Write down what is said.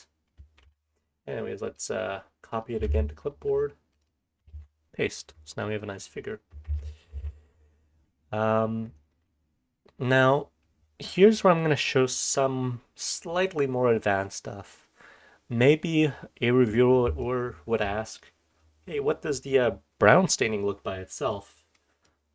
Anyways, let's copy it again to clipboard. Paste. So now we have a nice figure. Now, here's where I'm going to show some slightly more advanced stuff. Maybe a reviewer would ask, hey, what does the brown staining look by itself?